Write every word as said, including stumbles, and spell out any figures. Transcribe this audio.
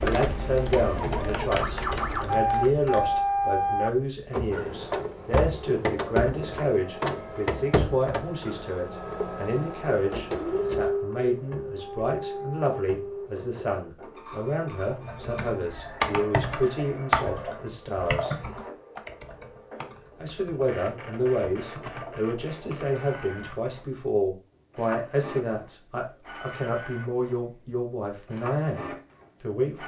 The lad turned round in a trice, and had near lost both nose and ears. There stood the grandest carriage, with six white horses to it, and in the carriage sat a maiden as bright and lovely as the sun. Around her sat others, who were as pretty and soft as stars. As for the weather and the ways, they were just as they had been twice before. Why, as to that, I, I cannot be more your, your wife than I am. The week